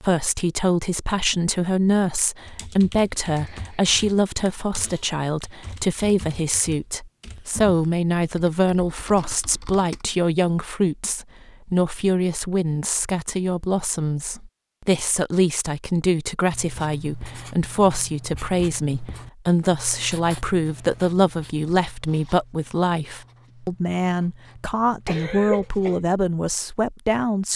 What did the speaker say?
First he told his passion to her nurse, and begged her, as she loved her foster child, to favour his suit. So may neither the vernal frosts blight your young fruits, nor furious winds scatter your blossoms. This at least I can do to gratify you, and force you to praise me, and thus shall I prove that the love of you left me but with life." The old man, caught in the whirlpool of ebon, was swept down,